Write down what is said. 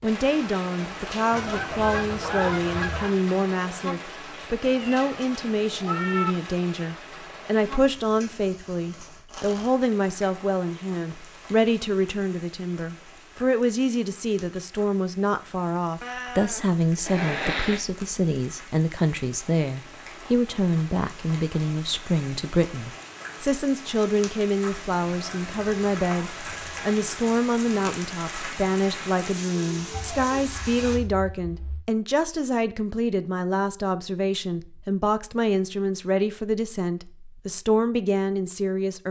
When day dawned, the clouds were crawling slowly and becoming more massive, but gave no intimation of immediate danger, and I pushed on faithfully, though holding myself well in hand, ready to return to the timber, for it was easy to see that the storm was not far off. Thus having settled the peace of the cities and the countries there, he returned back in the beginning of spring to Britain. Sisson's children came in with flowers and covered my bed, and the storm on the mountaintop vanished like a dream. Sky speedily darkened, and just as I had completed my last observation and boxed my instruments ready for the descent, the storm began in serious earnest.